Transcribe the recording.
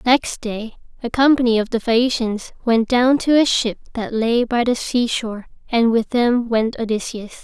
Next day, a company of the Phaeacians went down to a ship that lay by the seashore, and with them went Odysseus.